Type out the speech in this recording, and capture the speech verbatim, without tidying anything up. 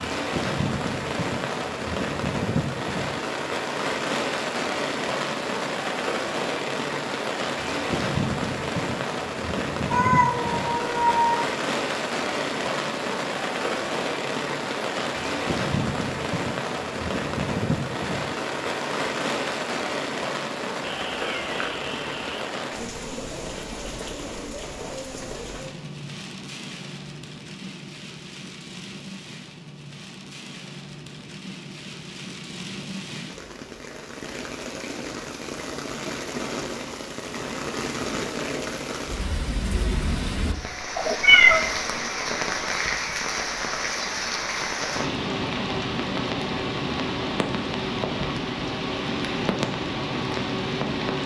(no speech)